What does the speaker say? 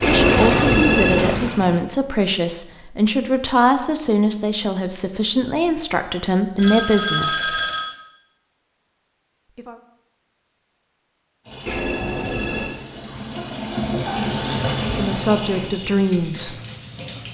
You should also consider that his moments are precious and should retire so soon as they shall have sufficiently instructed him in their business. The subject of dreams.